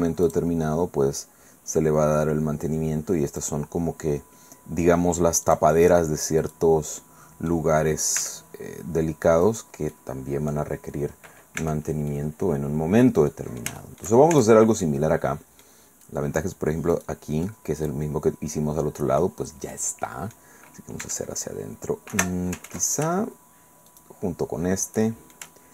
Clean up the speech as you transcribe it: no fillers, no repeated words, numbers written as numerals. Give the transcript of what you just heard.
momento determinado pues se le va a dar el mantenimiento, y estas son como que, digamos, las tapaderas de ciertos lugares delicados que también van a requerir mantenimiento en un momento determinado. Entonces vamos a hacer algo similar acá. La ventaja es, por ejemplo, aquí, que es el mismo que hicimos al otro lado, pues ya está. Así que vamos a hacer hacia adentro. Quizá junto con este.